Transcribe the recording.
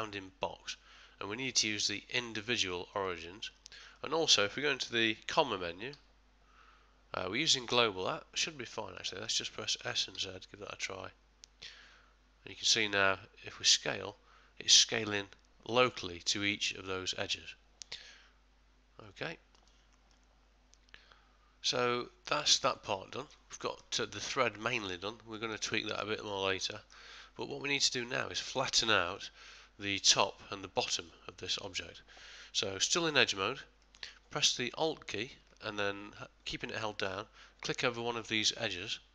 bounding box, and we need to use the individual origins. And also, if we go into the comma menu, we're using global. That should be fine actually. Let's just press S and Z, give that a try. And you can see now, if we scale, it's scaling locally to each of those edges. Okay. So that's that part done. We've got the thread mainly done. We're going to tweak that a bit more later. But what we need to do now is flatten out the top and the bottom of this object. So still in edge mode, press the Alt key and then keeping it held down, click over one of these edges